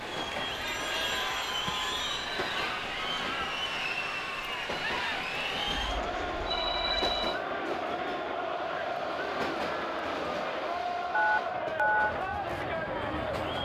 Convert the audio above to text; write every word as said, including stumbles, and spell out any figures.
(no speech)